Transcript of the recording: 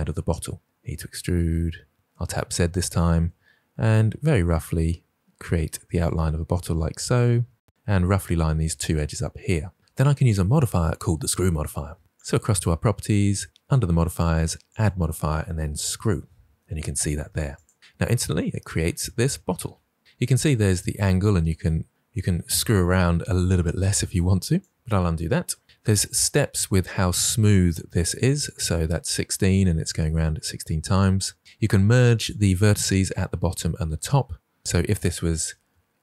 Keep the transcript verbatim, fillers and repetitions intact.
of the bottle. Need to extrude. I'll tap Z this time and very roughly create the outline of a bottle like so, and roughly line these two edges up here. Then I can use a modifier called the screw modifier. So across to our properties, under the modifiers, add modifier, and then screw. And you can see that there. Now instantly it creates this bottle. You can see there's the angle, and you can, you can screw around a little bit less if you want to, but I'll undo that. There's steps with how smooth this is. So that's sixteen and it's going around sixteen times. You can merge the vertices at the bottom and the top. So if this was